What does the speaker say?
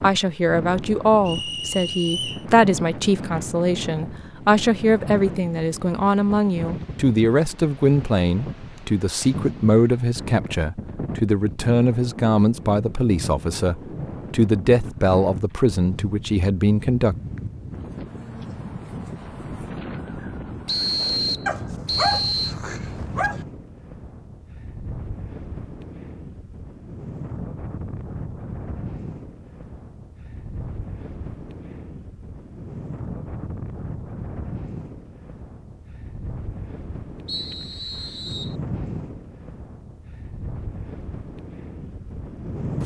"I shall hear about you all," said he. "That is my chief consolation. I shall hear of everything that is going on among you." To the arrest of Gwynplaine, to the secret mode of his capture, to the return of his garments by the police officer, to the death bell of the prison to which he had been conducted.